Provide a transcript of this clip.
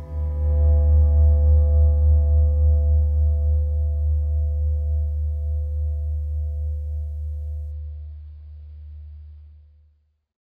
(no speech)